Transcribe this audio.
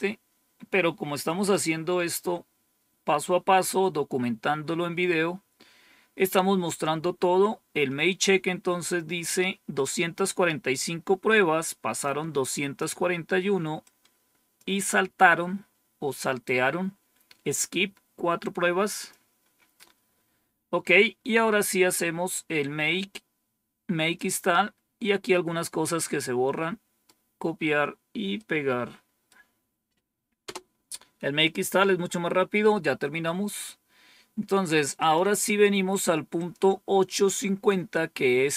parte, pero como estamos haciendo esto paso a paso, documentándolo en video, estamos mostrando todo. El MailCheck entonces dice 245 pruebas, pasaron 241 y saltaron o saltearon skip 4 pruebas. Ok, y ahora sí hacemos el make install, y aquí algunas cosas que se borran, copiar y pegar. El make install es mucho más rápido. Ya terminamos. Entonces ahora sí venimos al punto 850, que es